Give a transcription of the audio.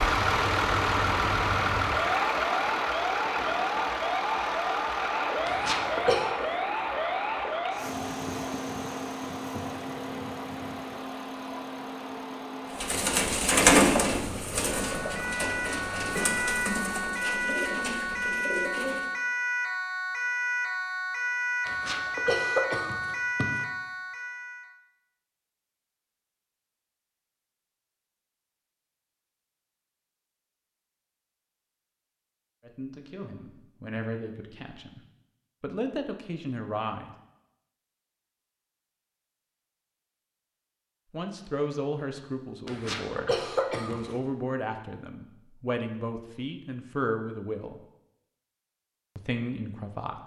Threatened to kill him whenever they could catch him. But let that occasion arise. Once throws all her scruples overboard, and goes overboard after them, wetting both feet and fur with a will. The thing in cravat.